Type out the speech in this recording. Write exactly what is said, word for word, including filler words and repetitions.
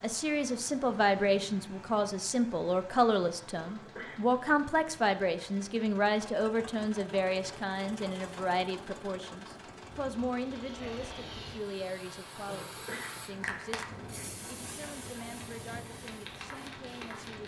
A series of simple vibrations will cause a simple or colorless tone, while complex vibrations, giving rise to overtones of various kinds and in a variety of proportions, cause more individualistic peculiarities of quality. Things exist. It determines the man to regard the thing with the same pain as he would